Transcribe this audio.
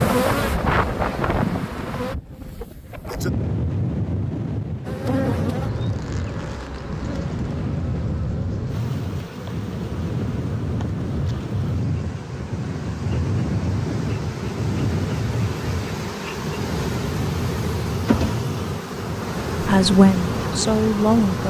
As when, so long ago,